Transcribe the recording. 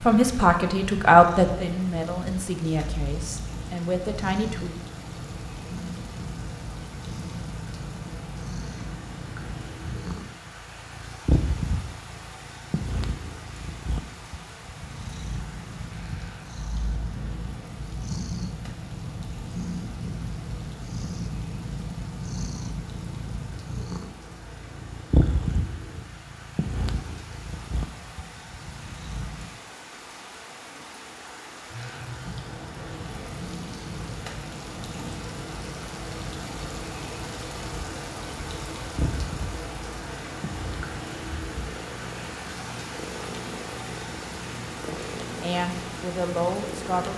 From his pocket he took out the thin metal insignia case, and with the tiny tool and with a low, startled